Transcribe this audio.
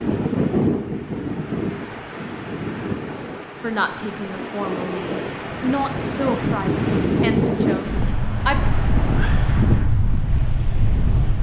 For not taking a formal leave. Not so private, answered Jones.